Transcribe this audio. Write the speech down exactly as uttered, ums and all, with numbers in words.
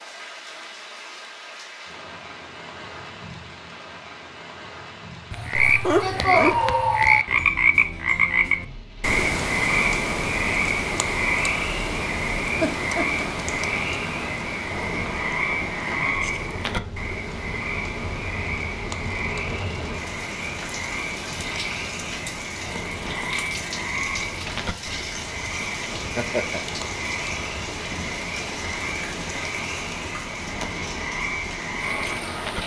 (no speech)